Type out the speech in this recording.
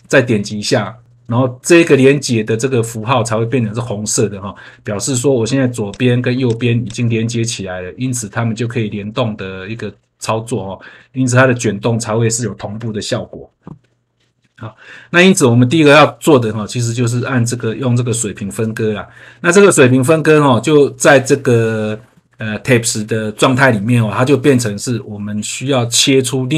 再点击一下，然后这个连结的这个符号才会变成是红色的表示说我现在左边跟右边已经连接起来了，因此它们就可以联动的一个操作因此它的卷动才会是有同步的效果。好，那因此我们第一个要做的其实就是按用这个水平分割啦。那这个水平分割就在这个tapes 的状态里面它就变成是我们需要切出